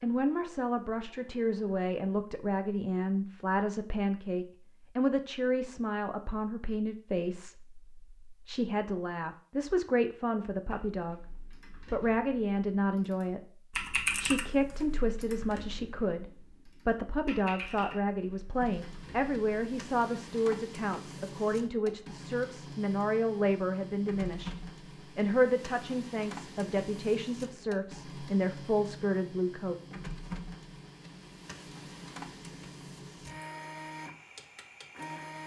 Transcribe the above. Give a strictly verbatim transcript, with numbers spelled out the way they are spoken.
And when Marcella brushed her tears away and looked at Raggedy Ann, flat as a pancake, and with a cheery smile upon her painted face, she had to laugh. This was great fun for the puppy dog, but Raggedy Ann did not enjoy it. She kicked and twisted as much as she could, but the puppy dog thought Raggedy was playing. Everywhere he saw the steward's accounts, according to which the serfs' manorial labor had been diminished, and heard the touching thanks of deputations of serfs in their full-skirted blue coats.